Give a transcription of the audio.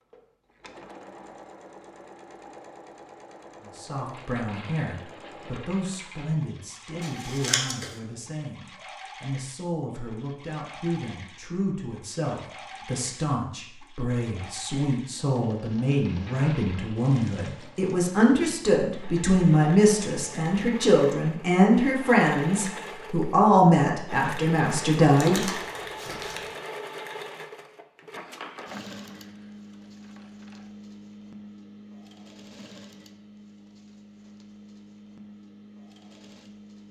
Soft brown hair, but those splendid, steady blue eyes were the same, and the soul of her looked out through them, true to itself, the staunch, brave, sweet soul of the maiden ripened to womanhood. It was understood between my mistress and her children and her friends, who all met after Master died,